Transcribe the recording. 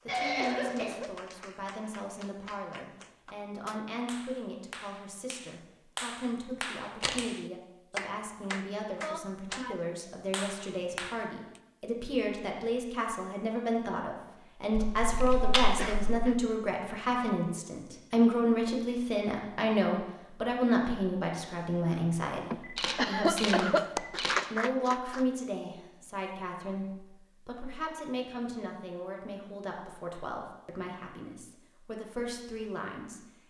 The two youngest Miss Thorpes were by themselves in the parlor, and on Aunt quitting it to call her sister, Catherine took the opportunity of asking the other for some particulars of their yesterday's party. It appeared that Blaise Castle had never been thought of, and as for all the rest, there was nothing to regret for half an instant. I am grown wretchedly thin, I know, but I will not pain you by describing my anxiety. I have seen no walk for me today, sighed Catherine. But perhaps it may come to nothing, or it may hold up before 12. My happiness were the first 3 lines,